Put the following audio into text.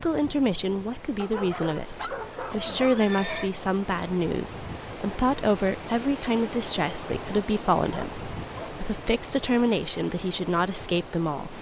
Intermission, what could be the reason of it? Was sure there must be some bad news, and thought over every kind of distress that could have befallen him, with a fixed determination that he should not escape them all.